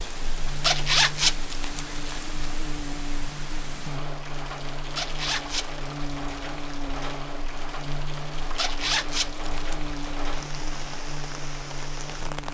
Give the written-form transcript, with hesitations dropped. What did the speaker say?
(no speech)